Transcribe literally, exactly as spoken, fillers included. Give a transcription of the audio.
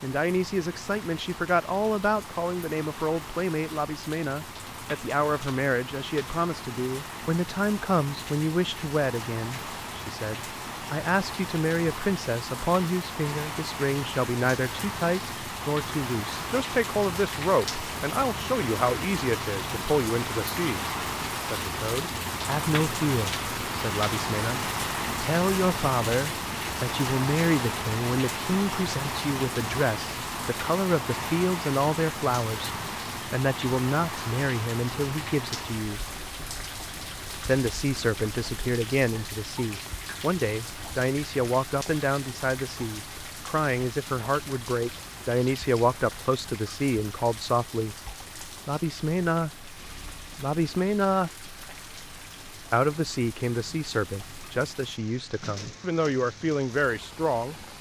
In Dionysia's excitement, she forgot all about calling the name of her old playmate, Labismena, at the hour of her marriage, as she had promised to do. "When the time comes when you wish to wed again," she said, "I ask you to marry a princess upon whose finger this ring shall be neither too tight nor too loose." "Just take hold of this rope, and I'll show you how easy it is to pull you into the sea," said the toad. "Have no fear," said Labismena. "Tell your father that you will marry the king when the king presents you with a dress, the color of the fields and all their flowers, and that you will not marry him until he gives it to you." Then the sea serpent disappeared again into the sea. One day, Dionysia walked up and down beside the sea, crying as if her heart would break. Dionysia walked up close to the sea and called softly, "Labismena! Labismena!" Out of the sea came the sea serpent, just as she used to come. "Even though you are feeling very strong,